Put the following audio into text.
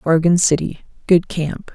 Oregon City, Good Camp.